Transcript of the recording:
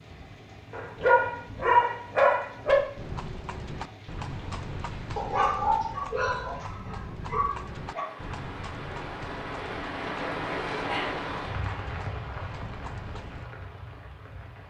(no speech)